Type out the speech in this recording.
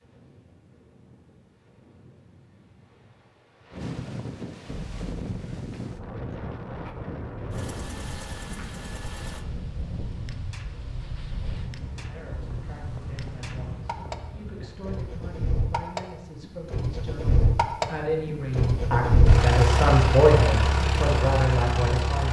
At any rate, at some point,